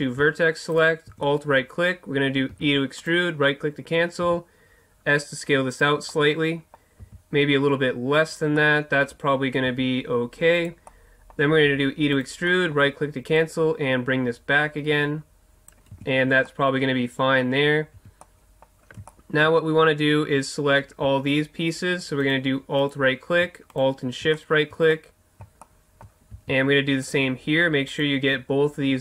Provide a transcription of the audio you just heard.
do vertex select, alt right click. We're going to do E to extrude, right click to cancel, S to scale this out slightly, maybe a little bit less than that. That's probably going to be okay. Then we're going to do E to extrude, right click to cancel, and bring this back again. And that's probably going to be fine there. Now what we want to do is select all these pieces. So we're going to do alt right click, alt and shift right click. And we're going to do the same here. Make sure you get both of these